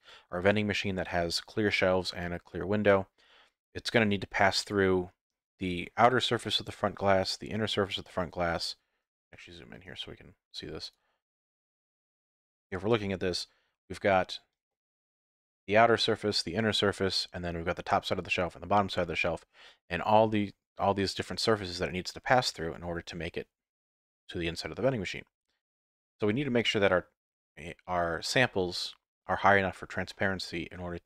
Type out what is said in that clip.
or a vending machine that has clear shelves and a clear window, it's going to need to pass through the outer surface of the front glass, the inner surface of the front glass. Actually zoom in here so we can see this. If we're looking at this, we've got the outer surface, the inner surface, and then we've got the top side of the shelf and the bottom side of the shelf, and all these different surfaces that it needs to pass through in order to make it to the inside of the vending machine. So we need to make sure that our samples are high enough for transparency in order